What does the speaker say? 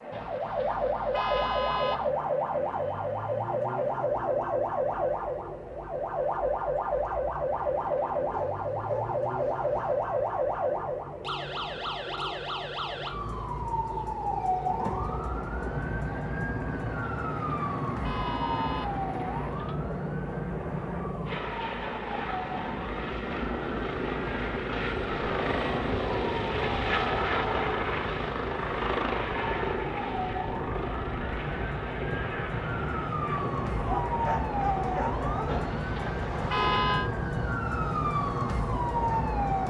(no speech)